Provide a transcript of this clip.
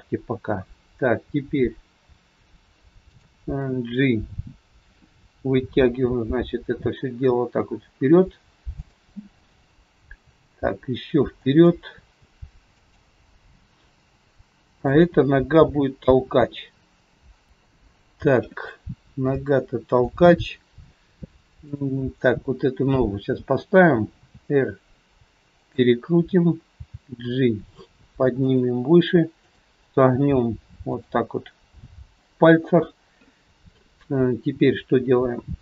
пока. Так, теперь G. Вытягиваем, значит, это все дело так вот вперед. Так, еще вперед. А эта нога будет толкач. Так, нога-то толкач. Так, вот эту ногу сейчас поставим. R. Перекрутим. G. Поднимем выше. Согнем вот так вот в пальцах. Теперь что делаем?